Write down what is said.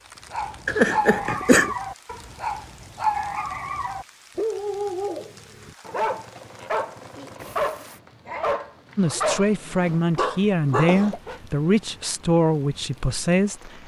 A stray fragment here and there, the rich store which she possessed,